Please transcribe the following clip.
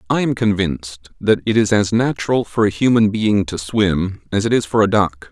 I am convinced that it is as natural for a human being to swim as it is for a duck.